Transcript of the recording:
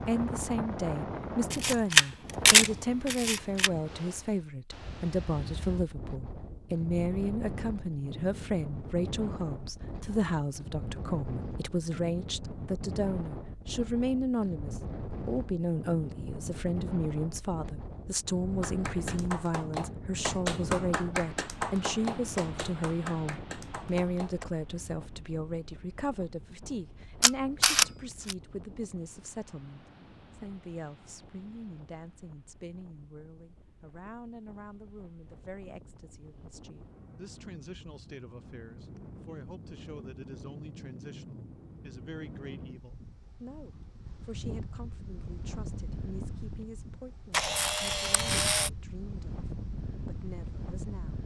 And the same day, Mr. Burney bade a temporary farewell to his favourite and departed for Liverpool, and Marian accompanied her friend Rachel Holmes to the house of Dr. Coleman. It was arranged that the donor should remain anonymous or be known only as a friend of Miriam's father. The storm was increasing in violence, her shawl was already wet, and she resolved to hurry home. Marian declared herself to be already recovered of fatigue and anxious to proceed with the business of settlement, sang the elf, springing and dancing and spinning and whirling around and around the room in the very ecstasy of mischief. This transitional state of affairs, for I hope to show that it is only transitional, is a very great evil. No, for she had confidently trusted in his keeping his appointment, as long as she dreamed of, but never as now.